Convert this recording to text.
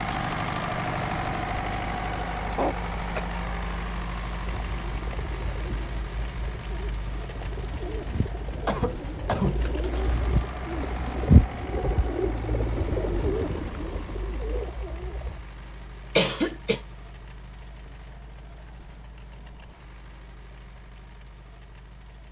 Oh,